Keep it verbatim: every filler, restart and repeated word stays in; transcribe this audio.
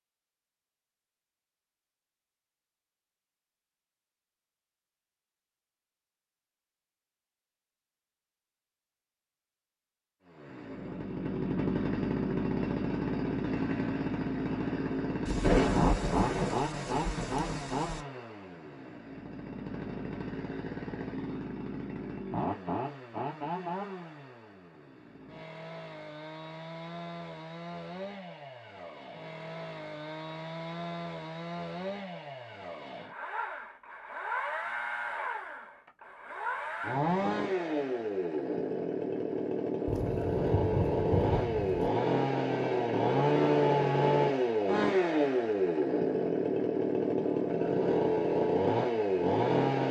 (no speech)